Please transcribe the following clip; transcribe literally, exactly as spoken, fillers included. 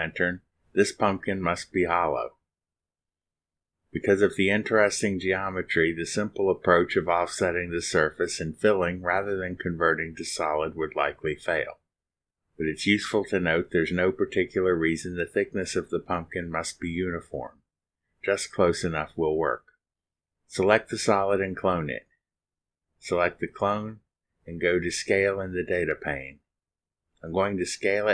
lantern, this pumpkin must be hollow. Because of the interesting geometry, the simple approach of offsetting the surface and filling rather than converting to solid would likely fail. But it's useful to note there's no particular reason the thickness of the pumpkin must be uniform. Just close enough will work. Select the solid and clone it. Select the clone and go to Scale in the data pane. I'm going to scale it